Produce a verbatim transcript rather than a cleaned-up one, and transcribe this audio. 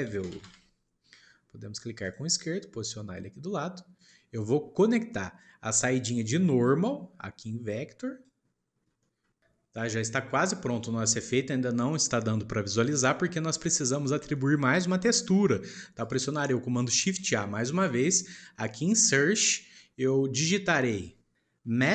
level. Podemos clicar com o esquerdo, posicionar ele aqui do lado. Eu vou conectar a saidinha de normal aqui em vector. Tá? Já está quase pronto o nosso efeito, ainda não está dando para visualizar, porque nós precisamos atribuir mais uma textura. Tá? Pressionarei o comando shift A mais uma vez. Aqui em Search, eu digitarei Mask